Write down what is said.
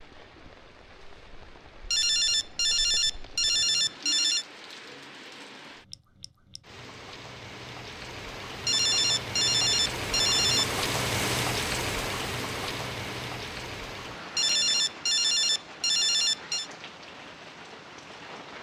(no speech)